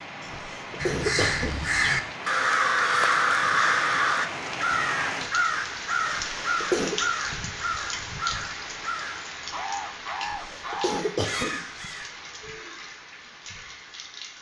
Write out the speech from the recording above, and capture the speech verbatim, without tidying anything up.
(no speech)